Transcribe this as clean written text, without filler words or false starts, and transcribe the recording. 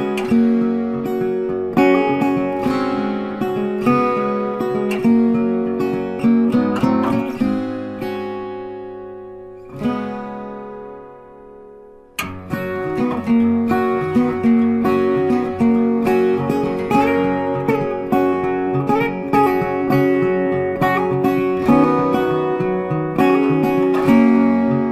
(no speech)